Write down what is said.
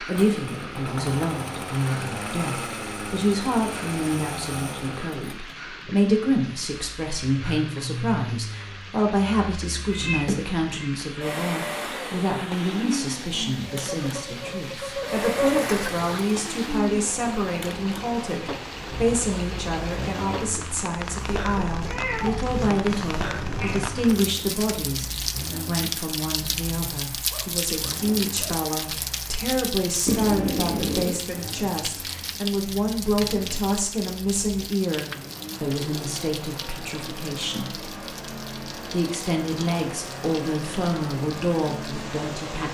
What do you think it was aloft in the death, but whose heart remained absolutely cold, made a grimace expressing painful surprise, while by habit he scrutinized the countenance of Robert without having the least suspicion of the sinister truth. At the foot of the throne, these two parties separated and halted, facing each other at opposite sides of the aisle. Little by little, they distinguished the bodies and went from one to the other. He was a huge fellow, terribly scarred about the face and chest, and with one broken tusk and a missing ear. They were in a state of putrefaction. The extended legs, although firmer, were daubed with dirty patches